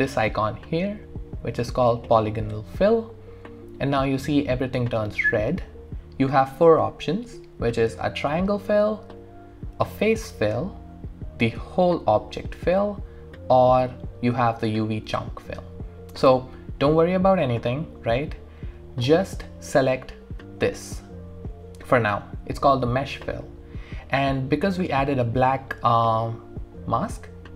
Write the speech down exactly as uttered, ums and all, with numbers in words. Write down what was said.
this icon here, which is called polygonal fill. And now you see everything turns red. You have four options, which is a triangle fill, a face fill, the whole object fill, or you have the U V chunk fill. So don't worry about anything, right? Just select this for now. It's called the mesh fill. And because we added a black um, mask,